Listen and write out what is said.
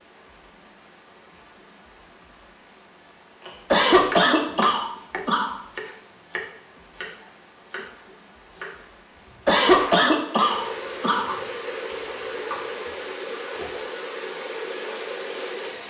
(no speech)